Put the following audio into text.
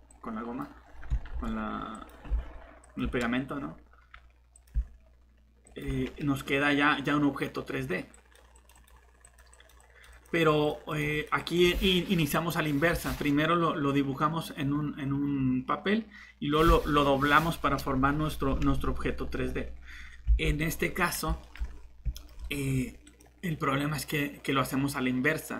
con la goma, con el pegamento, ¿no? Nos queda ya un objeto 3D. Pero aquí iniciamos a la inversa. Primero lo dibujamos en un papel y luego lo doblamos para formar nuestro objeto 3D. En este caso, el problema es que lo hacemos a la inversa.